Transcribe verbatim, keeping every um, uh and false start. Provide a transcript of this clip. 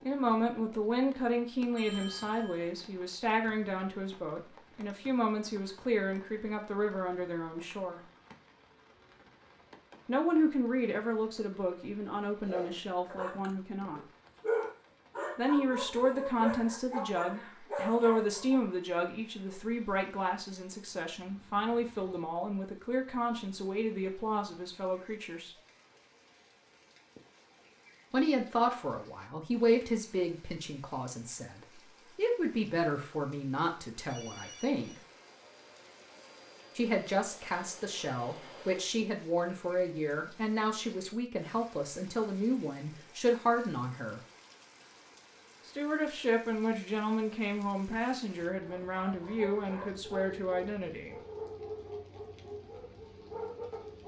In a moment, with the wind cutting keenly at him sideways, he was staggering down to his boat. In a few moments he was clear and creeping up the river under their own shore. No one who can read ever looks at a book, even unopened on a shelf, like one who cannot. Then he restored the contents to the jug, held over the steam of the jug each of the three bright glasses in succession, finally filled them all, and with a clear conscience awaited the applause of his fellow creatures. When he had thought for a while, he waved his big, pinching claws and said, "It would be better for me not to tell what I think." She had just cast the shell, which she had worn for a year, and now she was weak and helpless until the new one should harden on her. Steward of ship in which gentleman came home passenger had been round to view and could swear to identity.